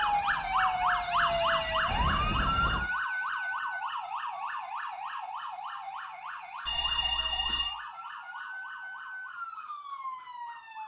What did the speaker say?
(no speech)